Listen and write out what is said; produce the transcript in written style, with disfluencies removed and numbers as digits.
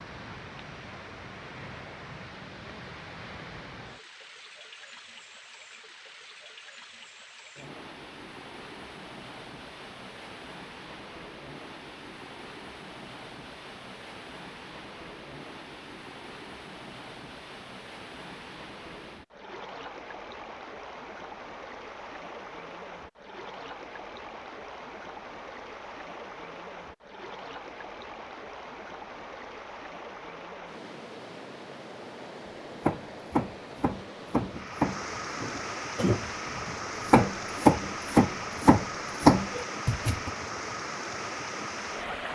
(no speech)